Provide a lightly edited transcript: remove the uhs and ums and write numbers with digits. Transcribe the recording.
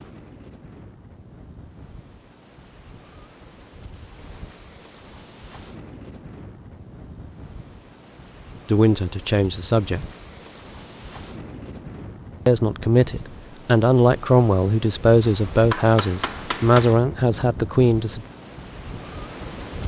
De Winter to change the subject. He is not committed, and unlike Cromwell, who disposes of both houses, Mazarin has had the Queen to